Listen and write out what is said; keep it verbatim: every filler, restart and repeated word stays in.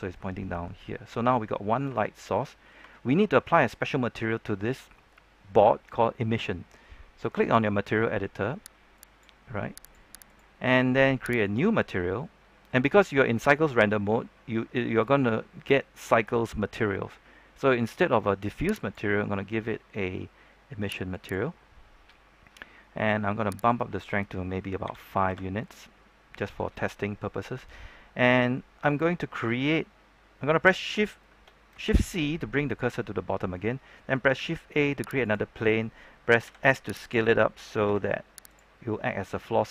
So it's pointing down here. So now we got one light source. We need to apply a special material to this board called emission. So click on your material editor, right? And then create a new material. And because you're in cycles render mode, you, you're going to get cycles materials. So instead of a diffuse material, I'm going to give it a emission material. And I'm going to bump up the strength to maybe about five units, just for testing purposes. And I'm going to create, I'm going to press Shift, Shift C to bring the cursor to the bottom again. Then press Shift A to create another plane. Press S to scale it up so that it will act as a floor